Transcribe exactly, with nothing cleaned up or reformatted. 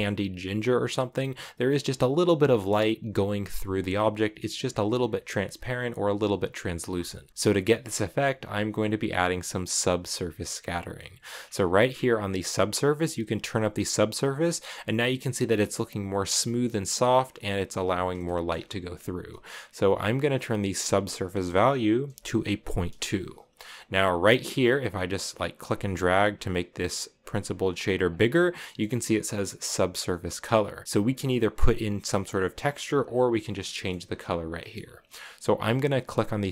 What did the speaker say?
candied ginger or something, there is just a little bit of light going through the object. It's just a little bit transparent or a little bit translucent. So to get this effect, I'm going to be adding some subsurface scattering. So right here on the subsurface, you can turn up the subsurface, and now you can see that it's looking more smooth and soft, and it's allowing more light to go through. So I'm going to turn the subsurface value to a zero point two. Now right here, if I just like click and drag to make this principled shader bigger, you can see it says subsurface color. So we can either put in some sort of texture or we can just change the color right here. So I'm going to click on the